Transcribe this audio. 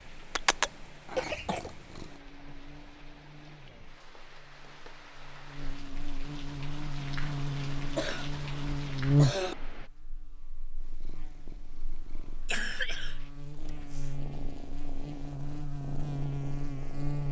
(no speech)